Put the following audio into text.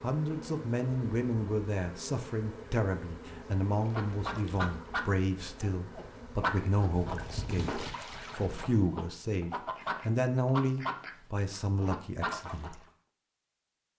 Hundreds of men and women were there, suffering terribly, and among them was Yvonne, brave still, but with no hope of escape, for few were saved, and then only by some lucky accident.